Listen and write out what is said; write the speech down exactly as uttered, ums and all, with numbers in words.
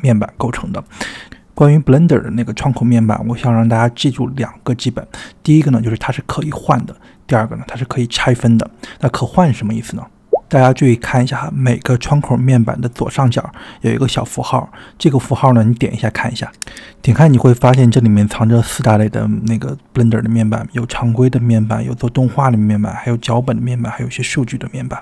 面板构成的。关于 Blender 的那个窗口面板，我想让大家记住两个基本。第一个呢，就是它是可以换的；第二个呢，它是可以拆分的。那可换是什么意思呢？大家注意看一下哈，每个窗口面板的左上角有一个小符号，这个符号呢，你点一下看一下，点开你会发现这里面藏着四大类的那个 Blender 的面板，有常规的面板，有做动画的面板，还有脚本的面板，还有一些数据的面板。